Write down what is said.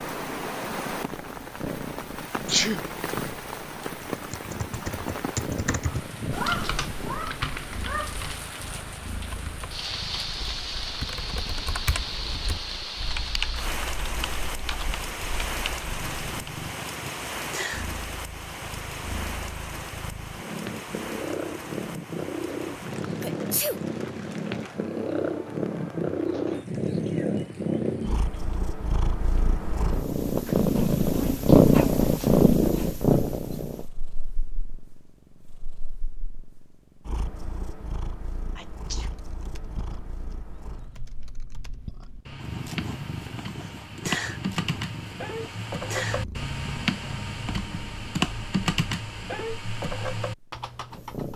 (no speech)